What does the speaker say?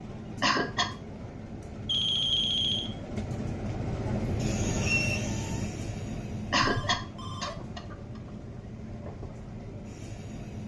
(no speech)